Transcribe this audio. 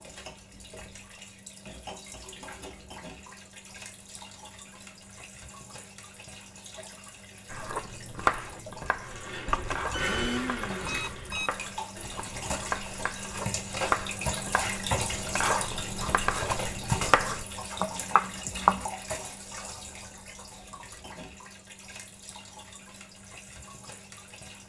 (no speech)